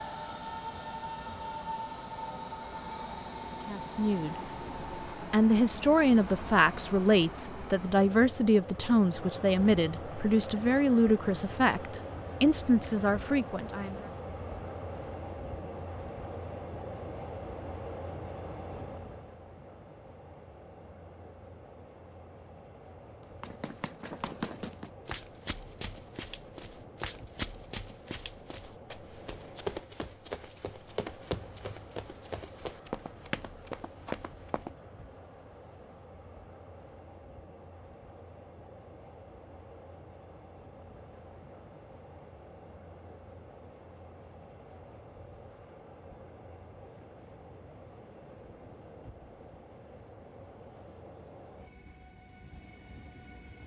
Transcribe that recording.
Cat's mewed. And the historian of the facts relates that the diversity of the tones which they emitted produced a very ludicrous effect. Instances are frequent.